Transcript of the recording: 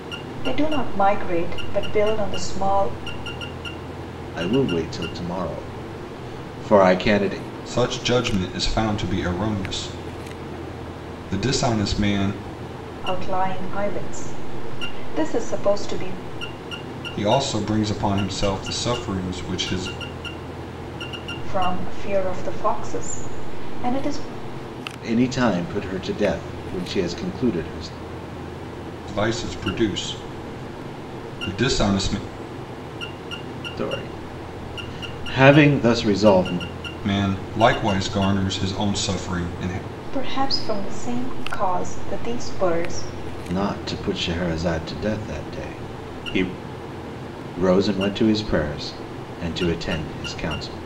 They do not migrate, but build on the small... I will wait till tomorrow, for I cannot... Such judgment is found to be erroneous. The dishonest man... Outlying islands. This is supposed to be... He also brings upon himself the sufferings which is... From fear of the foxes, and it is... Any time put her to death when she has concluded her... Vices produce. The dishonest man... Story. Having thus resolved... Man likewise garners his own suffering and... Perhaps from the same cause that these birds... Not to put Scheherazade to death that day. He rose and went to his prayers, and to attend his council.